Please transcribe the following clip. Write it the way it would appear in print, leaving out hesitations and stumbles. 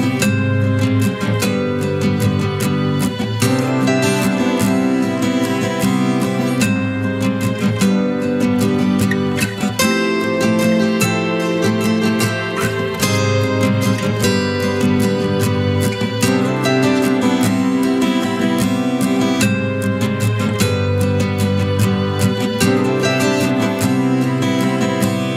(no speech)